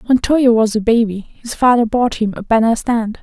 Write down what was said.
When Toyo was a baby, his father bought him a banana stand.